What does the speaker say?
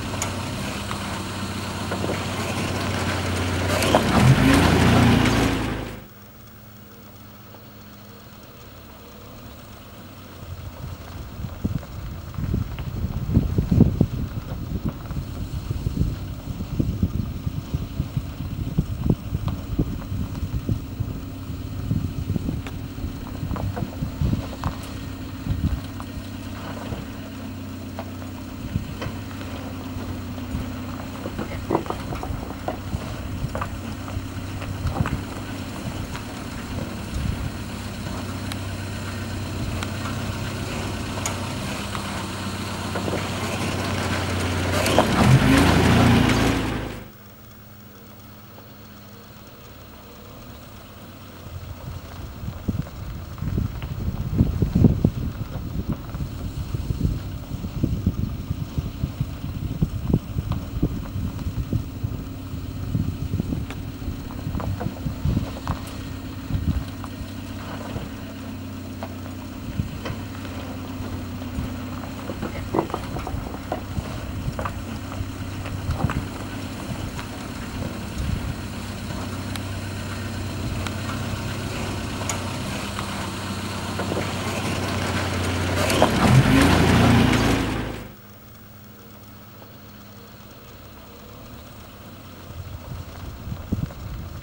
(no speech)